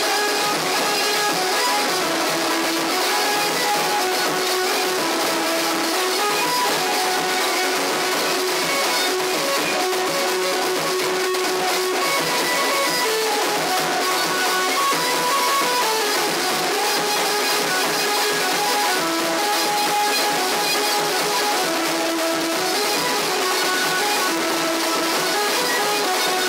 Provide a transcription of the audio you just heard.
(no speech)